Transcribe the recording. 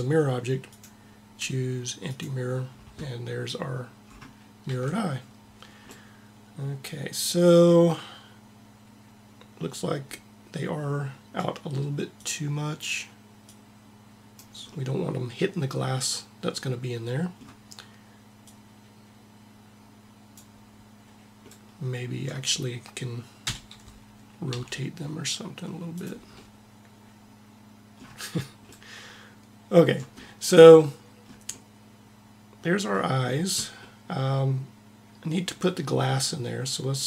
the mirror object, choose empty mirror, and there's our mirrored eye. Okay, so looks like they are out a little bit too much. So we don't want them hitting the glass that's going to be in there. Maybe actually can rotate them or something a little bit. Okay, so there's our eyes. I need to put the glass in there, so let's